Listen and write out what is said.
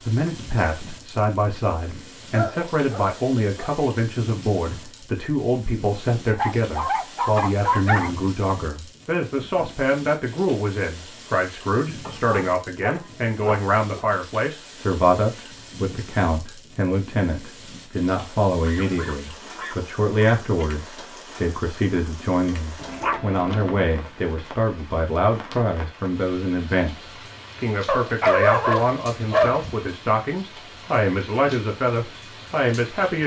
The minutes passed side by side, and separated by only a couple of inches of board, the two old people sat there together, while the afternoon grew darker. "There's the saucepan that the gruel was in," cried Scrooge, starting off again, and going round the fireplace. Servadac, with the Count and Lieutenant, did not follow immediately, but shortly afterwards they proceeded to join them. When on their way, they were startled by loud cries from those in advance. Making a perfect layout one of himself with his stockings. "I am as light as a feather. I am as happy